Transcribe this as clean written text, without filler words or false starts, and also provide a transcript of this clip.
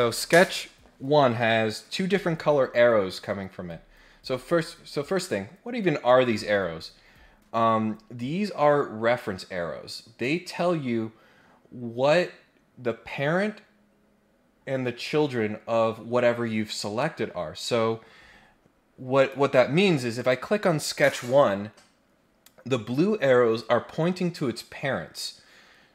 So sketch 1 has 2 different color arrows coming from it. So first thing, what even are these arrows? These are reference arrows. They tell you what the parent and the children of whatever you've selected are. So what that means is if I click on sketch 1, the blue arrows are pointing to its parents.